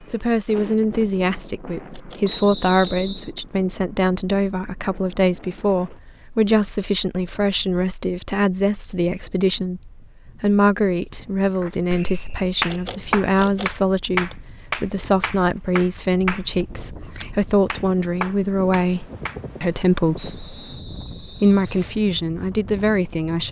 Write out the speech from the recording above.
So Percy was an enthusiastic whip. His 4 thoroughbreds, which had been sent down to Dover a couple of days before, were just sufficiently fresh and restive to add zest to the expedition, and Marguerite revelled in anticipation of the few hours of solitude, with the soft night breeze fanning her cheeks, her thoughts wandering whither away, her temples. In my confusion I did the very thing I should